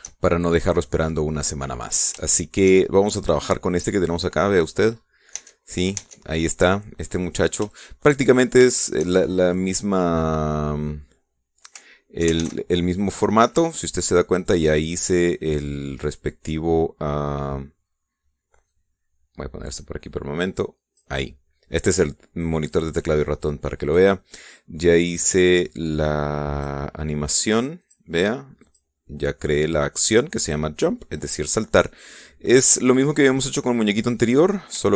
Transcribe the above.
para no dejarlo esperando una semana más. Así que vamos a trabajar con este que tenemos acá, vea usted. Sí, ahí está, este muchacho. Prácticamente es la misma... El mismo formato. Si usted se da cuenta, ya hice el respectivo... voy a poner esto por aquí por un momento. Ahí. Este es el monitor de teclado y ratón para que lo vea. Ya hice la animación. Vea. Ya creé la acción que se llama jump, es decir, saltar. Es lo mismo que habíamos hecho con el muñequito anterior, solo